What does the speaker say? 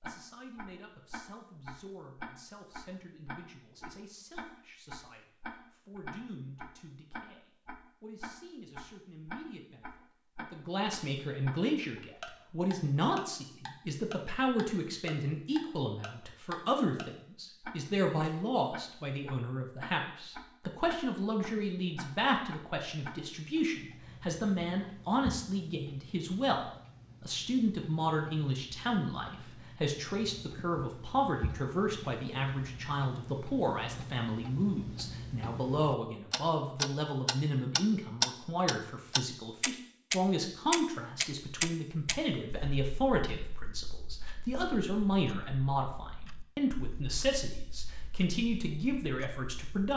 A society made up of self-absorbed and self-centered individuals is a selfish society, foredoomed to decay. What is seen is a certain immediate benefit that the glassmaker and glazier get. What is not seen is that the power to expend an equal amount for other things is thereby lost by the owner of the house. The question of luxury leads back to the question of distribution. Has the man honestly gained his wealth? A student of modern English town life has traced the curve of poverty traversed by the average child of the poor as the family moves, now below, again above, the level of minimum income required for physical efficiency. The strongest contrast is between the competitive and the authoritative principles. The others are minor and modifying. Content with necessities continue to give their efforts to production.